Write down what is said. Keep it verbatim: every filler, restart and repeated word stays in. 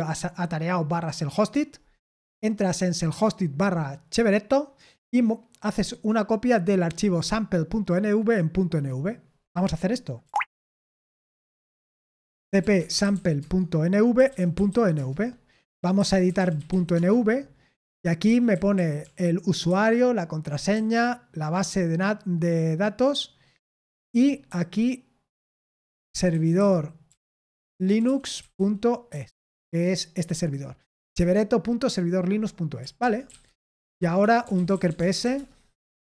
atareado barra self-hosted, entras en self-hosted barra cheveretto y haces una copia del archivo sample.nv en .nv. Vamos a hacer esto. cp sample.nv en .nv. Vamos a editar .nv y aquí me pone el usuario, la contraseña, la base de, de datos y aquí servidor linux.es, que es este servidor. cheveretto punto servidor linux punto es, ¿vale? Y ahora un docker ps